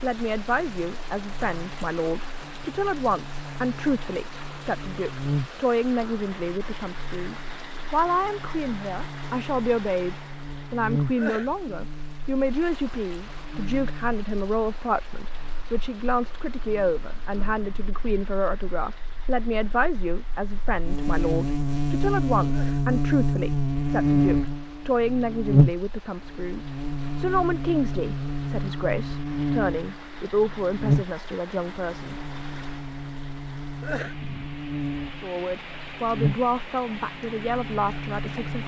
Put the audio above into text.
"Let me advise you, as a friend, my lord, to tell at once and truthfully," said the duke, toying negligently with the thumbscrew. "While I am queen here, I shall be obeyed. When I am queen no longer, you may do as you please." The duke handed him a roll of parchment, which he glanced critically over and handed to the queen for her autograph. "Let me advise you, as a friend, my lord, to tell at once and truthfully," said the duke, toying negligently with the thumbscrew. "Sir Norman Kingsley," said his grace, turning with awful impressiveness to that young person forward, while the dwarf fell back with a yell of laughter at the success